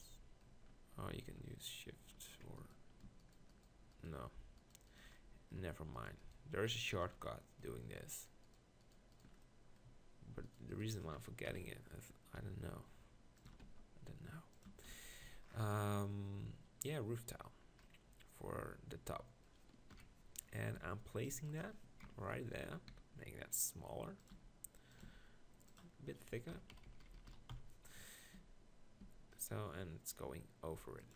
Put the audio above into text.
Oh, you can use shift or no. Never mind. There is a shortcut doing this, but the reason why I'm forgetting it is I don't know. Yeah, roof tile for the top, and I'm placing that right there, making that smaller, a bit thicker. So, and it's going over it.